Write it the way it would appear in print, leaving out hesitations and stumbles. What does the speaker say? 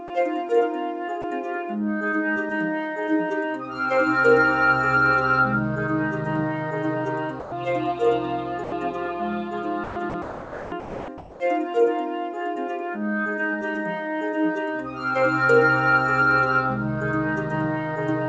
(no speech)